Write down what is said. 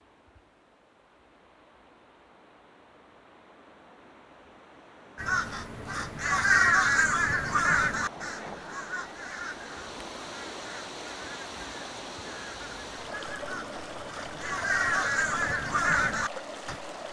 (no speech)